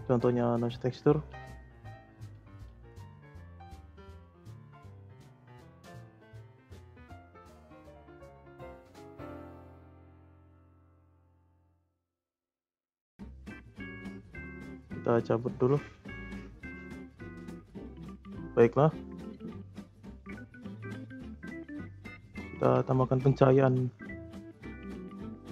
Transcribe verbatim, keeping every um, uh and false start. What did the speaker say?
contohnya notch texture. Kita cabut dulu. Baiklah, kita tambahkan pencahayaan